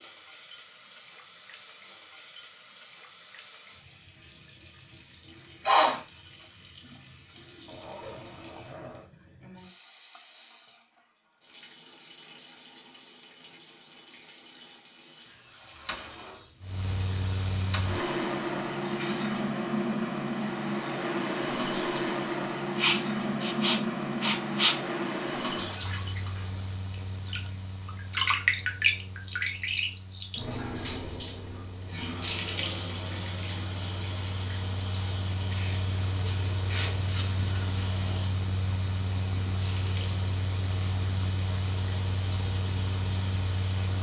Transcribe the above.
Amen.